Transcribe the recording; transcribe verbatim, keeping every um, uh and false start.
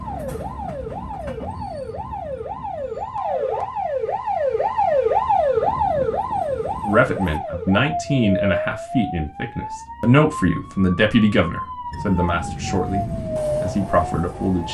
Revetment of nineteen and a half feet in thickness. A note for you from the Deputy Governor, said the Master shortly, as he proffered a folded